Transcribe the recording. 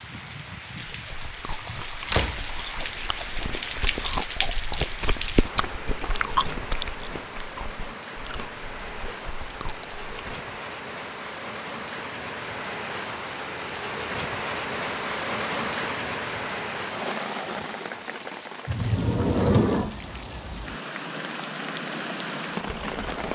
(no speech)